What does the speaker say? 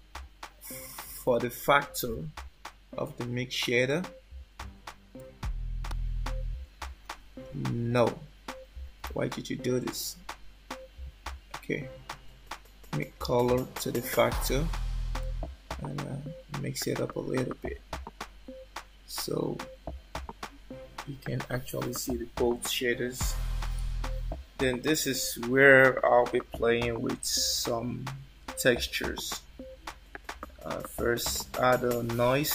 for the factor of the mix shader? No. Why did you do this? Okay, make color to the factor and mix it up a little bit so you can actually see the both shaders. Then this is where I'll be playing with some textures. First, add a noise